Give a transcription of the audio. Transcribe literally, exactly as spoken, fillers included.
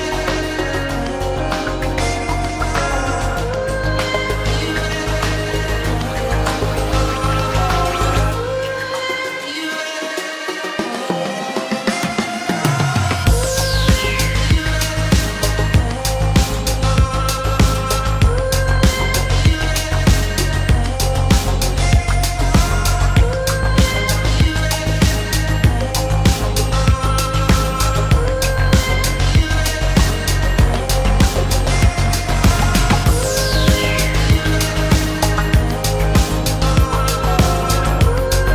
(no speech)